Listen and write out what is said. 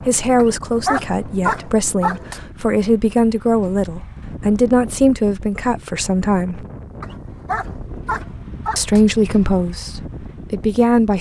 His hair was closely cut, yet bristling, for it had begun to grow a little, and did not seem to have been cut for some time. Strangely composed, it began by